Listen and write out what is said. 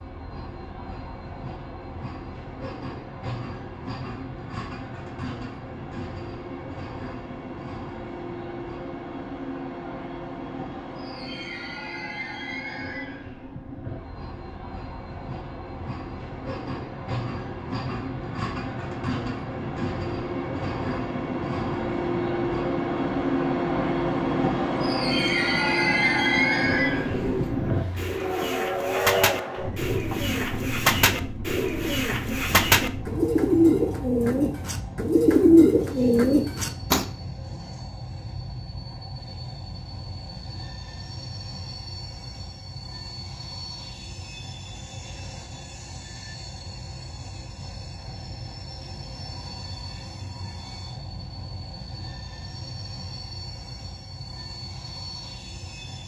(no speech)